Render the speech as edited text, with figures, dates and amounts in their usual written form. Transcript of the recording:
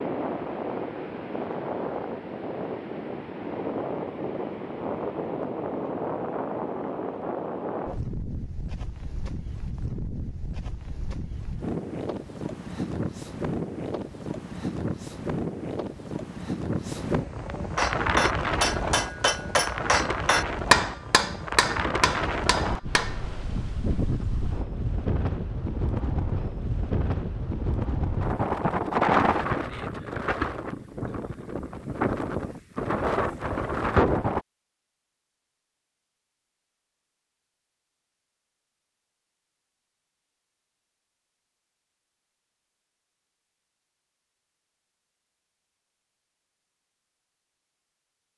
(no speech)